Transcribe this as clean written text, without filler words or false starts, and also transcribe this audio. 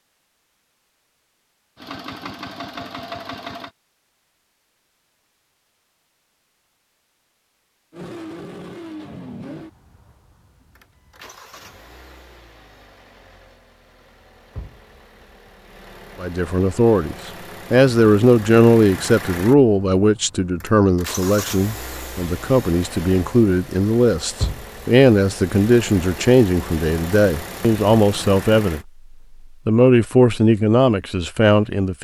By different authorities, as there is no generally accepted rule by which to determine the selection of the companies to be included in the lists, and as the conditions are changing from day to day. It seems almost self-evident. The motive force in economics is found in the